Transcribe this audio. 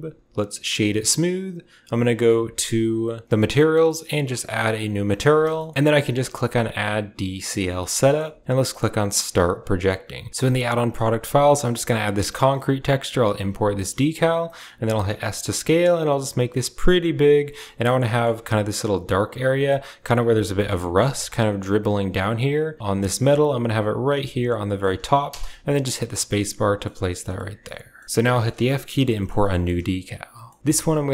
Let's shade it smooth. I'm gonna go to the materials and just add a new material. And then I can just click on add DCL setup and let's click on start projecting. So in the add-on product files, I'm just gonna add this concrete texture. I'll import this decal and then I'll hit S to scale and I'll just make this pretty big. And I wanna have kind of this little dark area, kind of where there's a bit of rust kind of dribbling down here on this metal. I'm gonna have it right here on the very top and then just hit the space bar to place that right there. So now I'll hit the F key to import a new decal. This one I'm